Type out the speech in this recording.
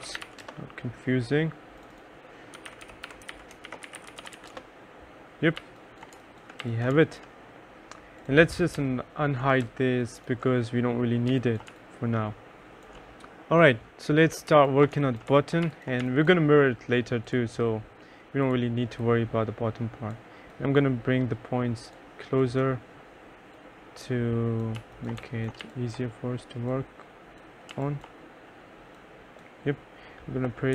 Oops, not confusing. Yep, we have it. And let's just unhide this because we don't really need it for now. Alright, so let's start working on the button, and we're gonna mirror it later too, so we don't really need to worry about the bottom part. I'm gonna bring the points closer to make it easier for us to work on. Yep, I'm gonna